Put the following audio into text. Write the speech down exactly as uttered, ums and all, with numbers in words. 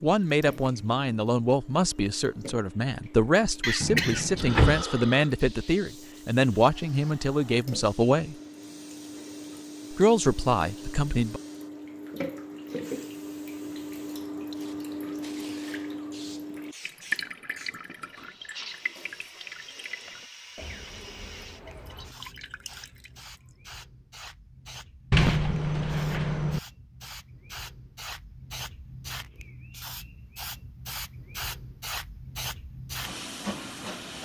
One made up one's mind the lone wolf must be a certain sort of man. The rest was simply sifting friends for the man to fit the theory, and then watching him until he gave himself away. Girl's reply, accompanied by